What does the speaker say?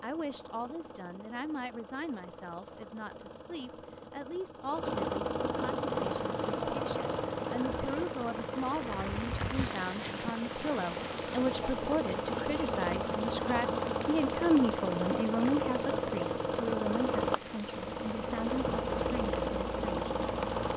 I wished all this done that I might resign myself, if not to sleep, at least alternately to the contemplation of these pictures, and the perusal of a small volume which had been found upon the pillow, and which purported to criticize and describe. He had come, he told them, a Roman Catholic priest to a Roman Catholic country, and had found himself a stranger to his rage.